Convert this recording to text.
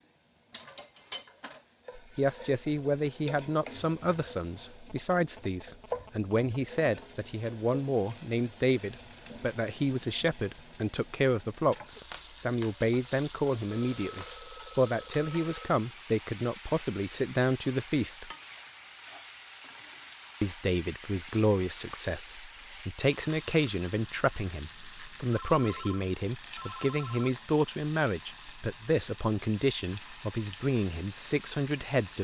He asked Jesse whether he had not some other sons besides these, and when he said that he had one more named David, but that he was a shepherd and took care of the flocks, Samuel bade them call him immediately, for that till he was come they could not possibly sit down to the feast. Praise David for his glorious success, and takes an occasion of entrapping him, from the promise he made him of giving him his daughter in marriage, but this upon condition of his bringing him 600 heads of